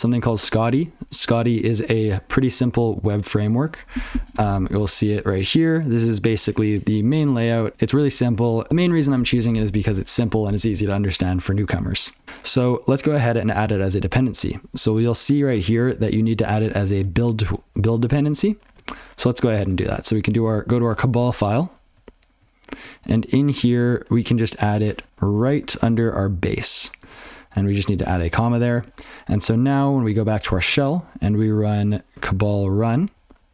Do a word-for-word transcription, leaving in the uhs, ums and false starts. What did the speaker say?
something called Scotty. Scotty is a pretty simple web framework. Um, you'll see it right here. This is basically the main layout. It's really simple. The main reason I'm choosing it is because it's simple and it's easy to understand for newcomers. So let's go ahead and add it as a dependency. So you'll see right here that you need to add it as a build, build dependency. So let's go ahead and do that. So we can do our, go to our Cabal file. And in here, we can just add it right under our base. And we just need to add a comma there. And so now when we go back to our shell and we run Cabal run,